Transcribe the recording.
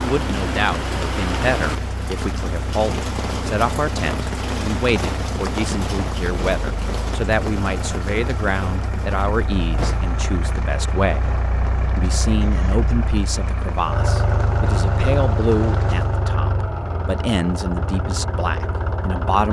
would no doubt have been better if we could have halted, set up our tent, and waited for decently clear weather, so that we might survey the ground at our ease and choose the best way. Can be seen an open piece of the crevasse. It is a pale blue at the top, but ends in the deepest black, in a bottom